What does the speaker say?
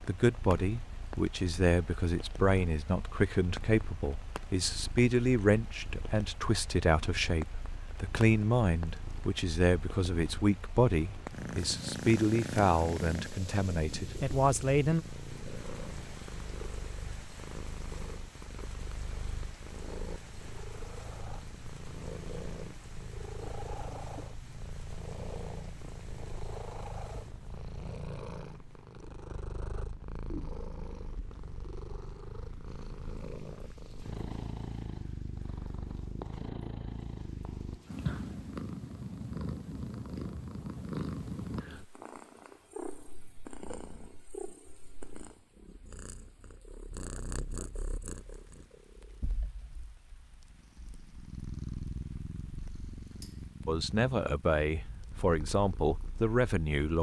The good body, which is there because its brain is not quick and capable, is speedily wrenched and twisted out of shape. The clean mind, which is there because of its weak body, is speedily fouled and contaminated. It was laden. Was never obey, for example, the revenue law.